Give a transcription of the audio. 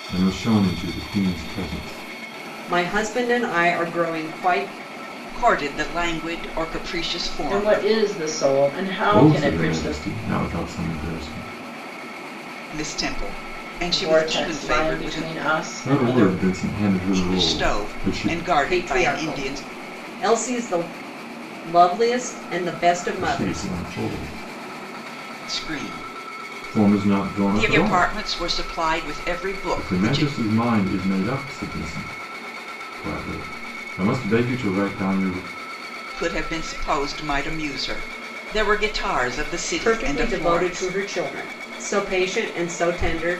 and was shown into the Queen's presence. My husband and I are growing quite courted the languid or capricious form. And what is the soul, and how can it bridge the... Now without some embarrassment. Miss Temple. And she was even favored between us and other Vincent handed her the roll, stove and guarded by an Indian. Elsie is the loveliest and the best of mothers. Scream. Form is not drawn up. The apartments were supplied with every book. If Her Majesty's mind is made up, said Vincent quietly, I must beg you to write down your... Could have been supposed might amuse her. There were guitars of the city and of Florence. Perfectly devoted to her children. So patient and so tender,